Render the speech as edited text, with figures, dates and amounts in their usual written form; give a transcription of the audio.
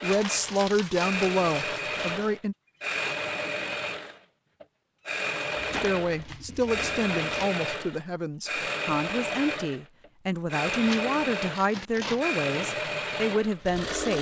red slaughter down below. A very stairway, still extending almost to the heavens. Pond was empty, and without any water to hide their doorways, they would have been safe